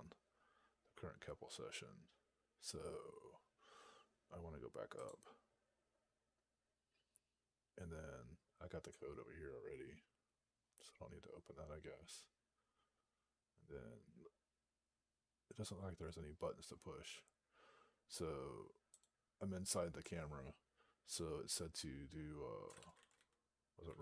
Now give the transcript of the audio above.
the current couple session. So I want to go back up. And then I got the code over here already, so I don't need to open that, I guess. And then it doesn't look like there's any buttons to push. So I'm inside the camera. So it said to do, was it